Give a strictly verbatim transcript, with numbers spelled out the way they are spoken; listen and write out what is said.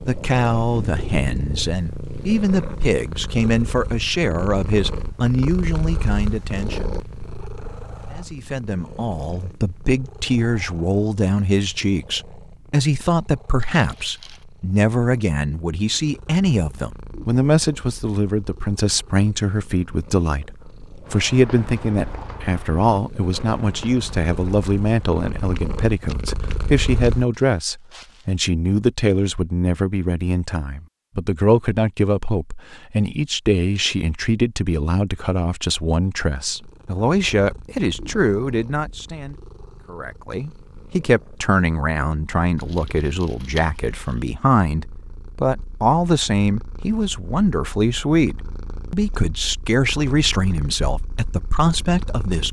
The cow, the hens, and even the pigs came in for a share of his unusually kind attention. As he fed them all, the big tears rolled down his cheeks, as he thought that perhaps never again would he see any of them. When the message was delivered, the princess sprang to her feet with delight, for she had been thinking that, after all, it was not much use to have a lovely mantle and elegant petticoats if she had no dress, and she knew the tailors would never be ready in time. But the girl could not give up hope, and each day she entreated to be allowed to cut off just one tress. Elisha, it is true, did not stand correctly. He kept turning round, trying to look at his little jacket from behind, but all the same, he was wonderfully sweet. He could scarcely restrain himself at the prospect of this